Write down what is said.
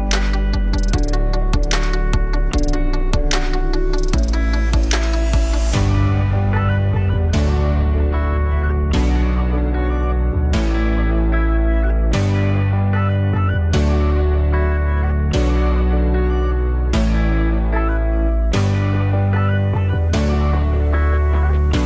(no speech)